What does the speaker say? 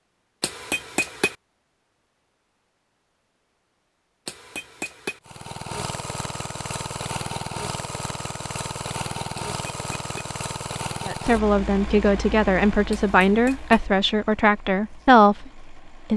Several of them could go together and purchase a binder, a thresher, or tractor. Self